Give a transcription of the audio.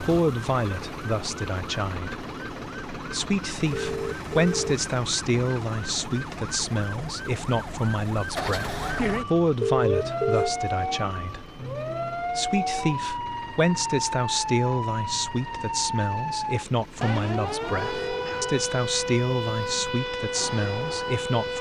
Forward violet, thus did I chide. Sweet thief, whence didst thou steal thy sweet that smells, if not from my love's breath? Forward violet, thus did I chide. Sweet thief, whence didst thou steal thy sweet that smells, if not from my love's breath? Didst thou steal thy sweet that smells, if not